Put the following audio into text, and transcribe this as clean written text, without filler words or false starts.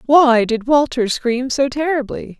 Why did Walter scream so terribly?